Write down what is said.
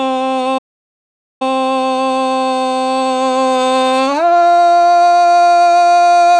(no speech)